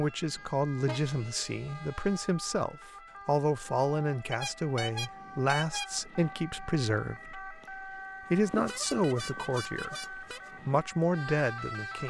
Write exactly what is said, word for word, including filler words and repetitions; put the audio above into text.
which is called legitimacy, the prince himself, although fallen and cast away, lasts and keeps preserved. It is not so with the courtier, much more dead than the king.